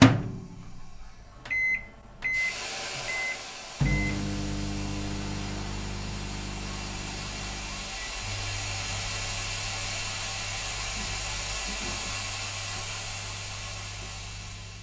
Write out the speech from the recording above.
(no speech)